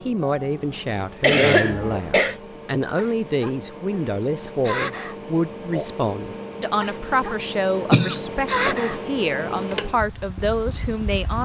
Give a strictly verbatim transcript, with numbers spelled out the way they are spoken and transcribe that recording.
He might even shout her name aloud, and only these windowless walls would respond. On a proper show of respectful fear on the part of those whom they honor.